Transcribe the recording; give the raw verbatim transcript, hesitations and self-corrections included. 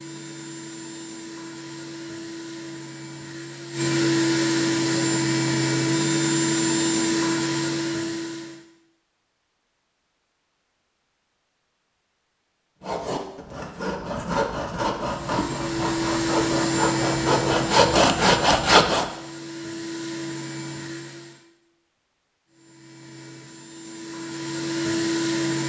(no speech)